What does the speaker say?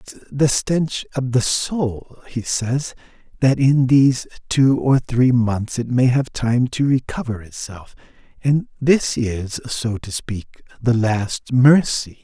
the stench of the soul, he says, that in these 2 or 3 months it may have time to recover itself. And this is, so to speak, the last mercy.